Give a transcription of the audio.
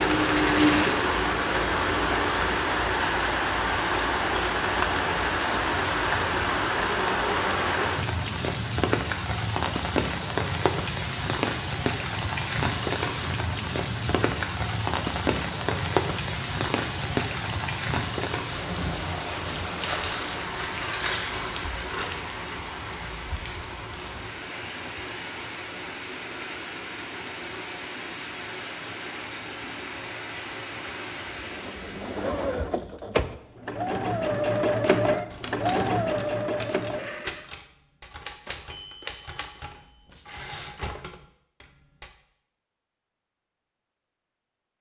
(no speech)